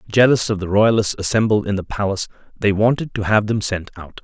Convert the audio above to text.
Jealous of the royalists assembled in the palace, they wanted to have them sent out.